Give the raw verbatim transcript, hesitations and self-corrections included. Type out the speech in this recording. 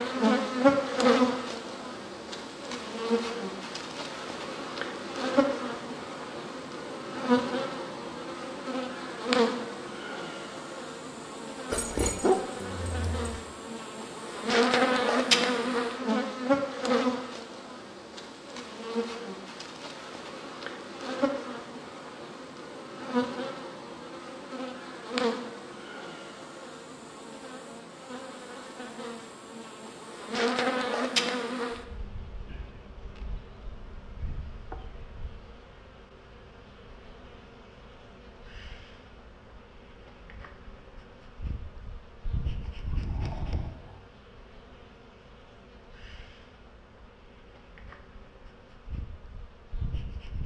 (no speech)